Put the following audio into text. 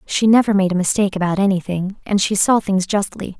She never made a mistake about anything, and she saw things justly.